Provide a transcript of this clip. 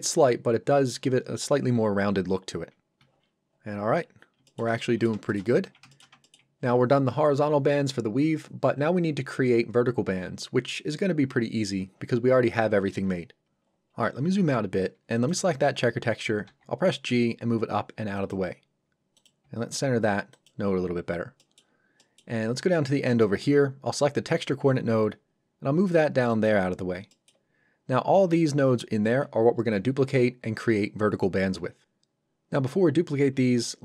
slight, but it does give it a slightly more rounded look to it. And all right, we're actually doing pretty good. Now we're done the horizontal bands for the weave, but now we need to create vertical bands, which is going to be pretty easy because we already have everything made. All right, let me zoom out a bit and let me select that checker texture. I'll press G and move it up and out of the way. And let's center that node a little bit better. And let's go down to the end over here. I'll select the texture coordinate node and I'll move that down there out of the way. Now all these nodes in there are what we're going to duplicate and create vertical bands with. Now before we duplicate these,